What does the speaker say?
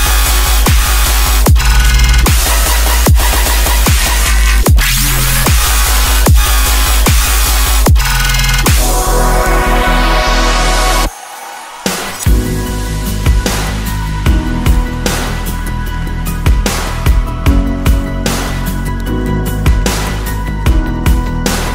(no speech)